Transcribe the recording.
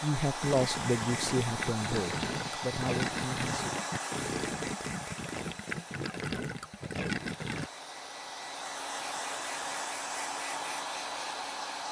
You have lost the gifts you have from birth, but now it comes.